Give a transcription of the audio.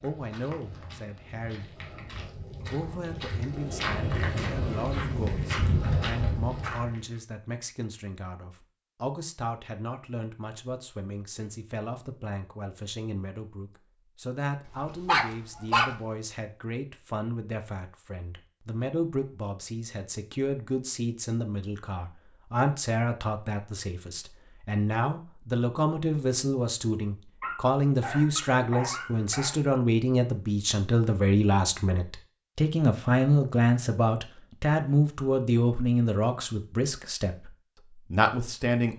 Oh, I know, said Harry. Over at the Indian stand, we have a lot of gourds, the kind of mock oranges that Mexicans drink out of. August Stout had not learned much about swimming since he fell off the plank while fishing in Meadow Brook, so that out in the waves the other boys had great fun with their fat friend. The Meadow Brook Bobbseys had secured good seats in the middle car. Aunt Sarah thought that the safest. And now the locomotive whistle was tooting, calling the few stragglers who insisted on waiting at the beach until the very last minute. Taking a final glance about, Tad moved toward the opening in the rocks with brisk step. Notwithstanding